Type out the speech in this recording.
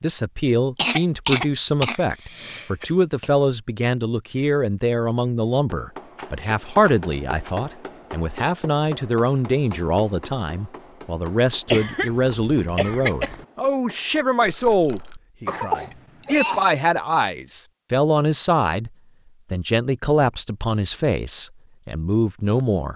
This appeal seemed to produce some effect, for 2 of the fellows began to look here and there among the lumber, but half-heartedly, I thought, and with half an eye to their own danger all the time, while the rest stood irresolute on the road. "Oh, shiver my soul!" he cried. "If I had eyes!" Fell on his side, then gently collapsed upon his face, and moved no more.